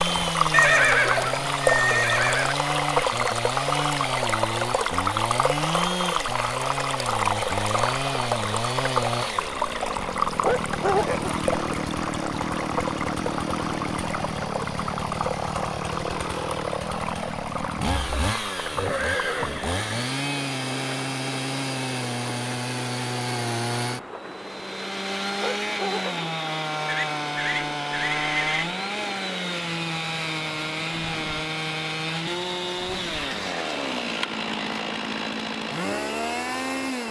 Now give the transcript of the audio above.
(no speech)